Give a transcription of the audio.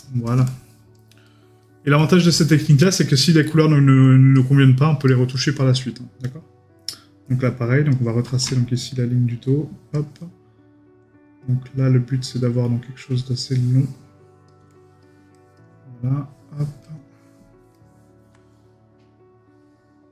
Voilà. Et l'avantage de cette technique-là, c'est que si les couleurs ne nous conviennent pas, on peut les retoucher par la suite. Hein, d'accord? Donc là, pareil, donc on va retracer donc ici la ligne du dos. Hop. Donc là, le but, c'est d'avoir quelque chose d'assez long. Voilà. Hop.